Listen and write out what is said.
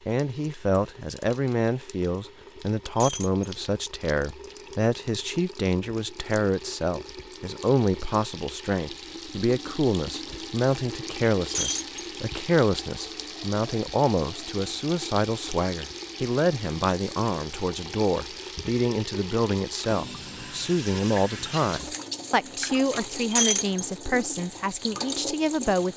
And he felt, as every man feels in the taut moment of such terror, that his chief danger was terror itself, his only possible strength to be a coolness amounting to carelessness, a carelessness amounting almost to a suicidal swagger. He led him by the arm towards a door leading into the building itself, soothing him all the time. Like 200 or 300 names of persons, asking each to give a bow with